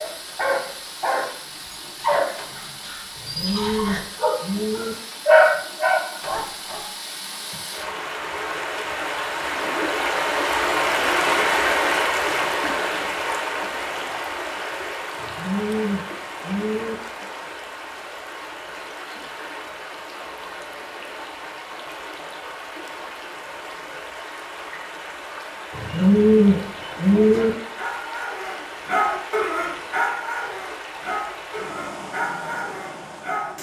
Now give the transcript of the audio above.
(no speech)